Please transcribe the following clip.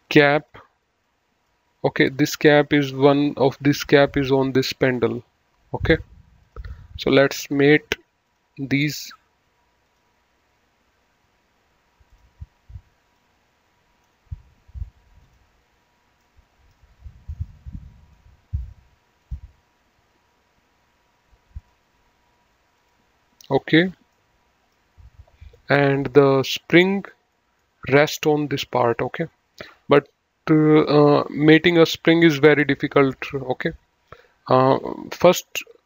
cap. Okay, this cap is one of this cap is on this spindle. Okay, so let's mate these. Okay, and the spring rest on this part. Okay, but mating a spring is very difficult. Okay, first